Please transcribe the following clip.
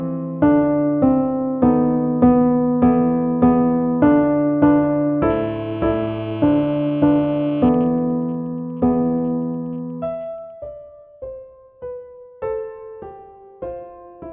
(no speech)